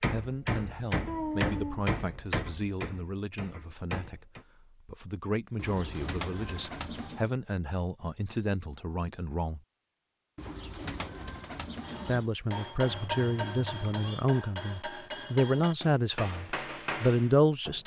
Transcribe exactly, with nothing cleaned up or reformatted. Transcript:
Heaven and hell may be the prime factors of zeal in the religion of a fanatic, but for the great majority of the religious, heaven and hell are incidental to right and wrong. Establishment of Presbyterian discipline in their own country, they were not satisfied, but indulged